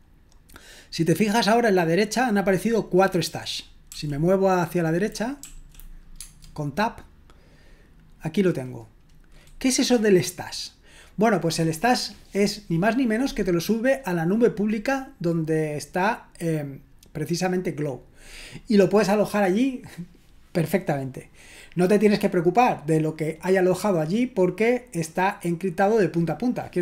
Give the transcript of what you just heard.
Si te fijas ahora en la derecha han aparecido 4 stash. Si me muevo hacia la derecha, con Tab, aquí lo tengo. ¿Qué es eso del stash? Bueno, pues el stash es ni más ni menos que te lo sube a la nube pública donde está precisamente Glow. Y lo puedes alojar allí perfectamente. No te tienes que preocupar de lo que haya alojado allí porque está encriptado de punta a punta.